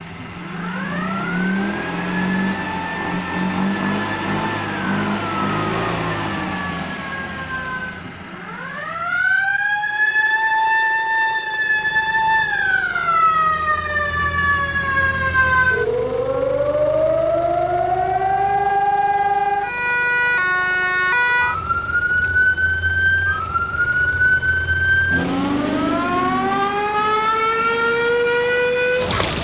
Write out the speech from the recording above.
(no speech)